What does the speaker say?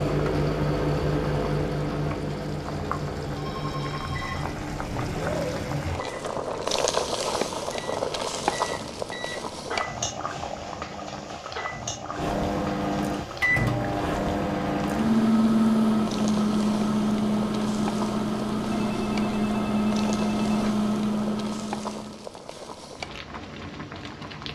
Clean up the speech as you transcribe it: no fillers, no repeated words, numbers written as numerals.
(no speech)